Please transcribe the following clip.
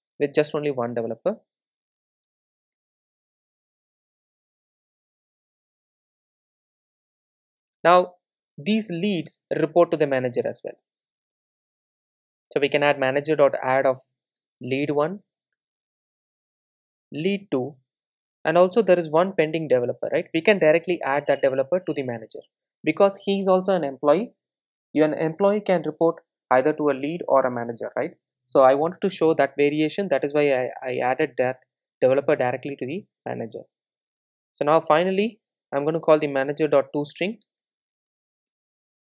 with just only one developer. Now these leads report to the manager as well. So we can add manager.add of lead 1, lead 2, and also there is one pending developer, right? We can directly add that developer to the manager because he is also an employee. An employee can report either to a lead or a manager, right? So I wanted to show that variation. That is why I added that developer directly to the manager. So now finally I'm going to call the manager.toString.